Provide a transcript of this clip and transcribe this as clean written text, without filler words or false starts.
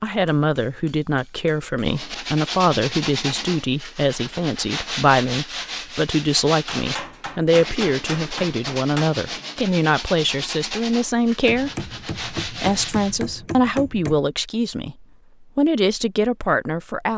I had a mother who did not care for me, and a father who did his duty, as he fancied, by me, but who disliked me, and they appear to have hated one another. Can you not place your sister in the same care? Asked Francis, and I hope you will excuse me. When it is to get a partner for Alice.